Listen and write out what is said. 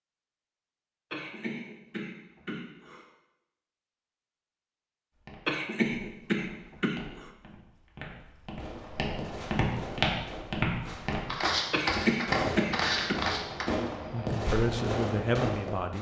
Versus with the heavenly body,